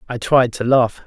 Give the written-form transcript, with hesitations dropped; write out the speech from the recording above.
I tried to laugh,